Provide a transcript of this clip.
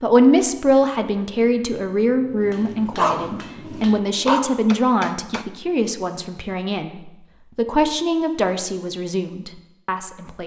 But when Miss Brill had been carried to a rear room and quieted, and when the shades had been drawn to keep the curious ones from peering in, the questioning of Darcy was resumed, class and place.